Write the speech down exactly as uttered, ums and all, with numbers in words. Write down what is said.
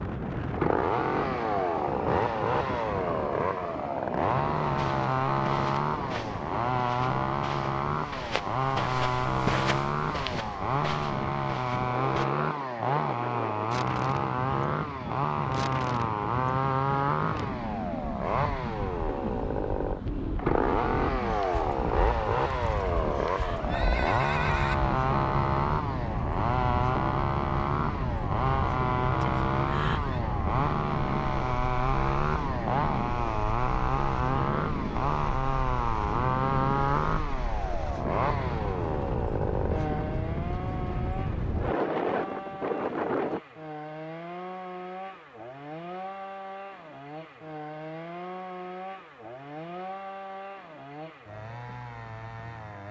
(no speech)